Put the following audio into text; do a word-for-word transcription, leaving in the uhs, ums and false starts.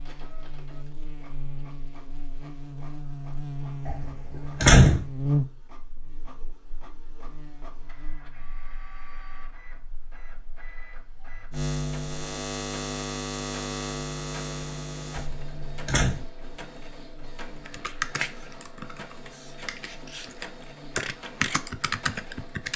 (no speech)